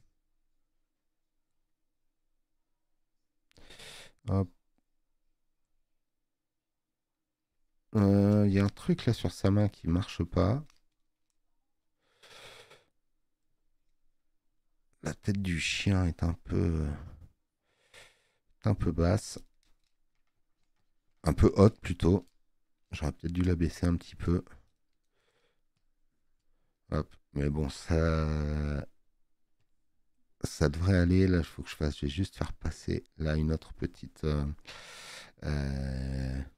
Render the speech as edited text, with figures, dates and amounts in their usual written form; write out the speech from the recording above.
Il y a un truc là sur sa main qui marche pas. La tête du chien est un peu basse. Un peu haute plutôt. J'aurais peut-être dû la baisser un petit peu. Hop. Mais bon, ça devrait aller. Là, il faut que je vais juste faire passer là une autre petite